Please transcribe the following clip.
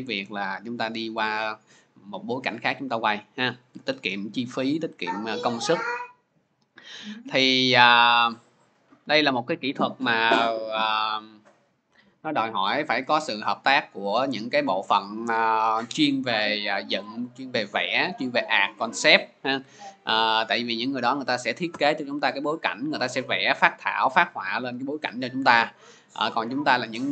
việc là chúng ta đi qua một bối cảnh khác chúng ta quay ha, tiết kiệm chi phí, tiết kiệm công sức. Thì đây là một cái kỹ thuật mà nó đòi hỏi phải có sự hợp tác của những cái bộ phận chuyên về dựng, chuyên về vẽ, chuyên về art concept ha. Tại vì những người đó người ta sẽ thiết kế cho chúng ta cái bối cảnh, người ta sẽ vẽ, phát thảo, phát họa lên cái bối cảnh cho chúng ta. Còn chúng ta là những